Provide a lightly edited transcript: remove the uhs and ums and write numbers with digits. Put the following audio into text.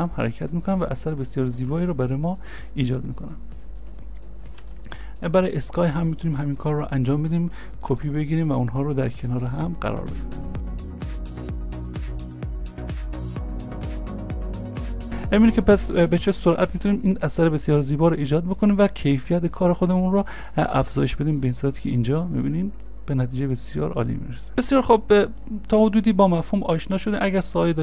هم حرکت میکنن و اثر بسیار زیبایی رو برای ما ایجاد میکنن. برای اسکای هم میتونیم همین کار رو انجام بدیم، کپی بگیریم و اونها رو در کنار هم قرار بدیم. همین که پس به چه سرعت میتونیم این اثر بسیار زیبا رو ایجاد بکنیم و کیفیت کار خودمون رو افزایش بدیم به این صورتی که اینجا میبینیم به نتیجه بسیار عالی میرسه. بسیار خوب، تا حدودی با مفهوم آشنا شده. اگر سوالی